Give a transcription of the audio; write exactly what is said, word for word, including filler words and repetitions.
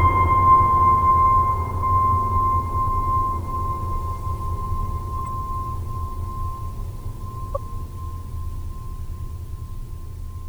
(no speech)